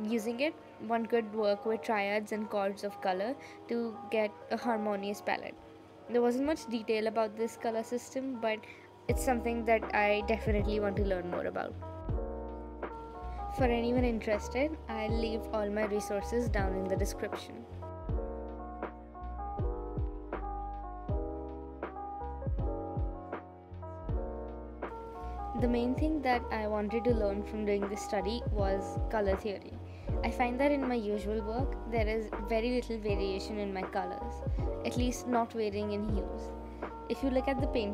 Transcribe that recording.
Using it, one could work with triads and chords of color to get a harmonious palette. There wasn't much detail about this color system, but it's something that I definitely want to learn more about. For anyone interested, I'll leave all my resources down in the description. The main thing that I wanted to learn from doing this study was color theory. I find that in my usual work, there is very little variation in my colors, at least not varying in hues. If you look at the paint